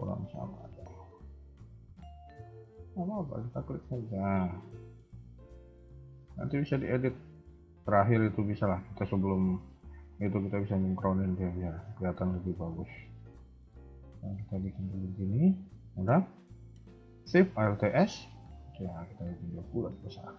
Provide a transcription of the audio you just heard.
kurang sama aja. Apa kita klik saja, nanti bisa diedit terakhir itu bisa lah, kita sebelum itu kita bisa sinkronin dia biar kelihatan lebih bagus. Nah, kita bikin dulu gini, udah save ALTS ya, kita bikin bulat besar.